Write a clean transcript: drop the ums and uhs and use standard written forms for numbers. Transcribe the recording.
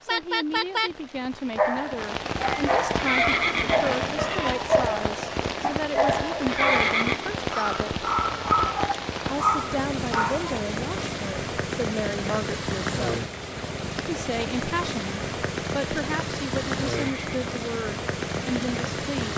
So he immediately began to make another, and this time he cut the fur just the right size, so that it was even better than the first rabbit. "I'll sit down by the window and watch her," said Mary Margaret to herself, to say impassioned, but perhaps you wouldn't misunderstood the word and been displeased